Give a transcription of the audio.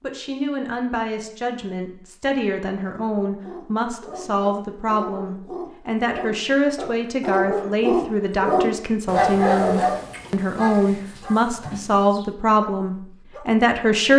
but she knew an unbiased judgment, steadier than her own, must solve the problem, and that her surest way to Garth lay through the doctor's consulting room. And her own must solve the problem, and that her